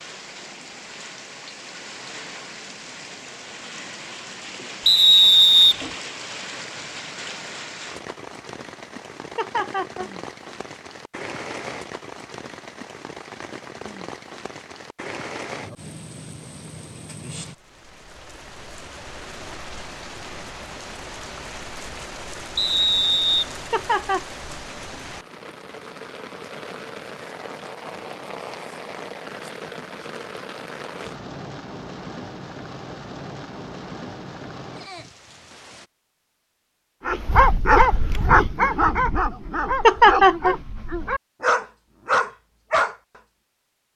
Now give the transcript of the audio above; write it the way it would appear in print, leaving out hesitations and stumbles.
(no speech)